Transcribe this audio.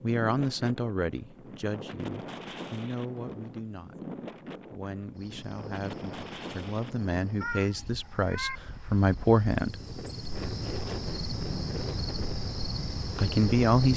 We are on the scent already. Judge you, we know what we do not, when we shall have eaten. For love the man who pays this price for my poor hand. I can be all he